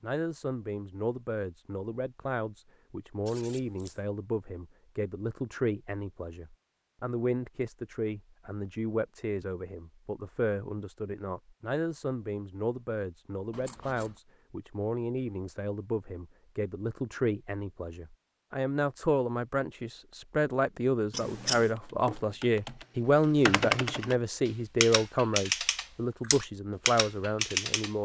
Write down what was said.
Neither the sunbeams, nor the birds, nor the red clouds, which morning and evening sailed above him, gave the little tree any pleasure. And the wind kissed the tree, and the dew wept tears over him, but the fir understood it not. Neither the sunbeams, nor the birds, nor the red clouds, which morning and evening sailed above him, gave the little tree any pleasure. I am now tall, and my branches spread like the others that were carried off last year. He well knew that he should never see his dear old comrades, the little bushes and the flowers around him, any more.